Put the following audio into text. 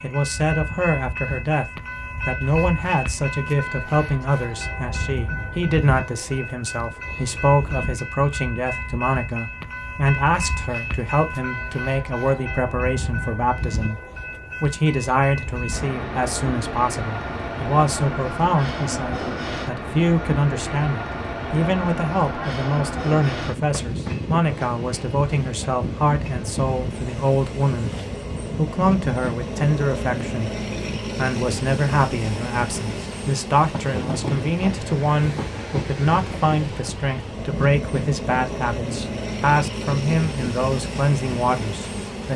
It was said of her after her death that no one had such a gift of helping others as she. He did not deceive himself. He spoke of his approaching death to Monica and asked her to help him to make a worthy preparation for baptism, which he desired to receive as soon as possible. It was so profound, he said, that few could understand it, even with the help of the most learned professors. Monica was devoting herself heart and soul to the old woman, who clung to her with tender affection and was never happy in her absence. This doctrine was convenient to one who could not find the strength to break with his bad habits, passed from him in those cleansing waters, the